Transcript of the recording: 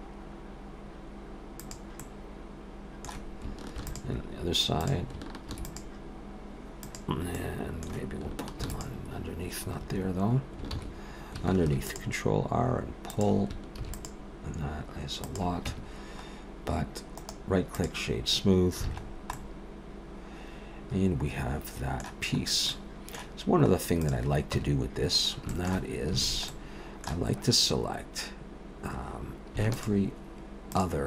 And on the other side. And maybe we'll put them on underneath, not there though. Underneath, Control R and pull. And that is a lot. But right click, shade smooth. And we have that piece. So one other thing that I like to do with this, and that is I like to select every other